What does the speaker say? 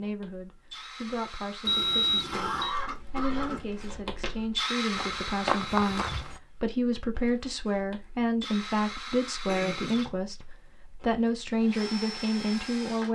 neighborhood who brought parcels of Christmas goods, and in many cases had exchanged greetings with the passers-by, but he was prepared to swear, and in fact did swear at the inquest, that no stranger either came into or went